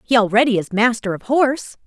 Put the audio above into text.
He already is master of horse.